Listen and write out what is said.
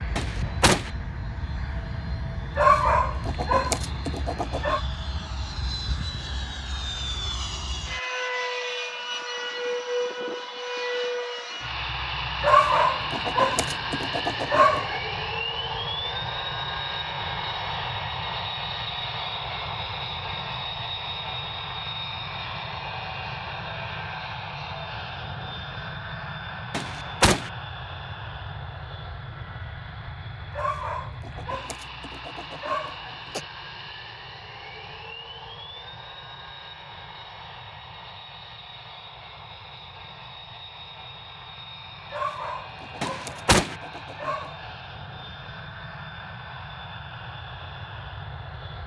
(no speech)